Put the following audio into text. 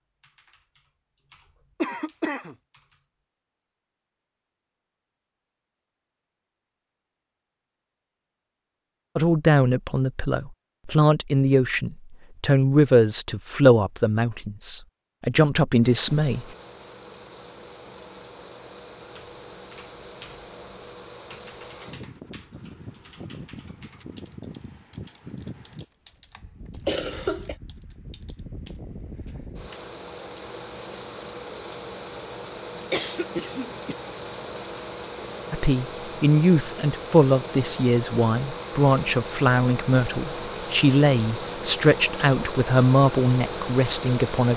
Settle down upon the pillow, plant in the ocean, turn rivers to flow up the mountains. I jumped up in dismay. Happy, in youth and full of this year's wine, branch of flowering myrtle, she lay, stretched out with her marble neck resting upon a